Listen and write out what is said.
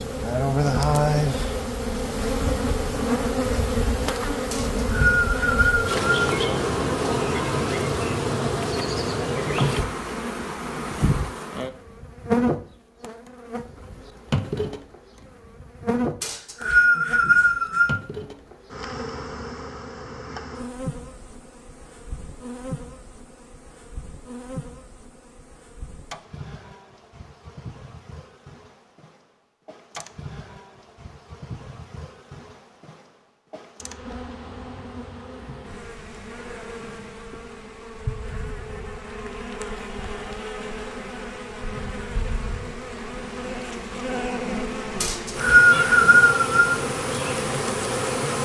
Right over the hive.